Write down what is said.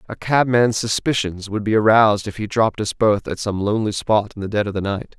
A cabman's suspicions would be aroused if he dropped us both at some lonely spot in the dead of the night.